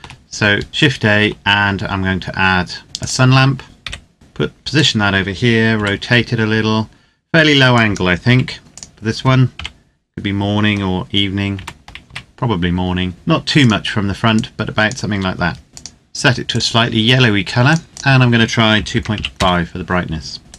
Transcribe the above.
So Shift A, and I'm going to add a sun lamp, position that over here, rotate it a little, fairly low angle I think for this one. Could be morning or evening, probably morning. Not too much from the front, but about something like that. Set it to a slightly yellowy colour, and I'm going to try 2.5 for the brightness.